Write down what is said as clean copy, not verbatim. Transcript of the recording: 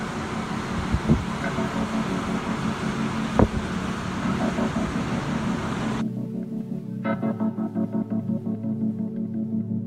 (no speech)